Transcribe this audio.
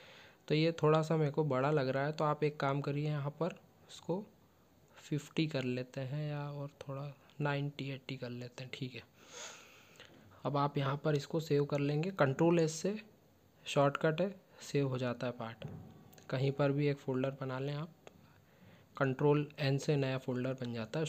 तो ये थोड़ा सा मेरे को बड़ा लग रहा है, तो आप एक काम करिए, यहाँ पर इसको 50 कर लेते हैं या और थोड़ा 90-80 कर लेते हैं, ठीक है। अब आप यहाँ पर इसको सेव कर लेंगे। Ctrl+S से शॉर्टकट है, सेव हो जाता है पार्ट। कहीं पर भी एक फ़ोल्डर बना लें आप, Ctrl+N से नया फ़ोल्डर बन जाता है।